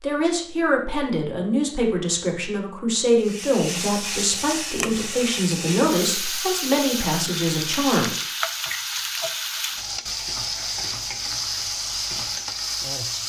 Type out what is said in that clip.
There is here appended a newspaper description of a crusading film that, despite the implications of the notice, has many passages of charm.